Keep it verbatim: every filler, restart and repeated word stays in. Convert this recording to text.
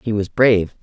He was brave,